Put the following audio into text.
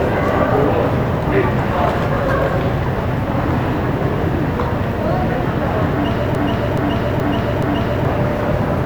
(no speech)